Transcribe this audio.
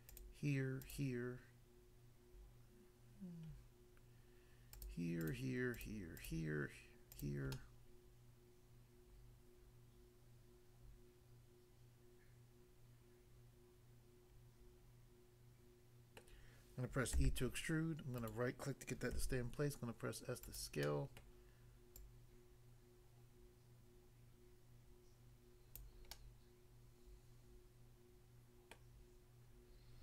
here, here, here, here, here, here, here. I'm going to press E to extrude. I'm going to right click to get that to stay in place. I'm going to press S to scale.